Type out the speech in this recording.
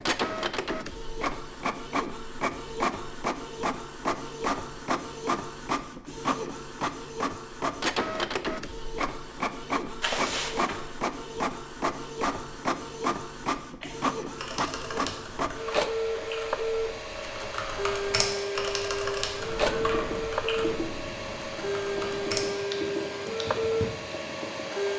(no speech)